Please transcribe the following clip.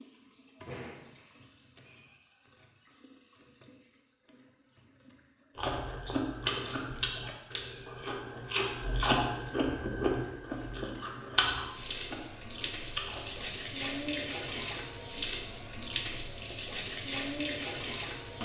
(no speech)